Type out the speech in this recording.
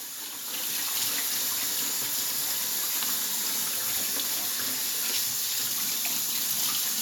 (no speech)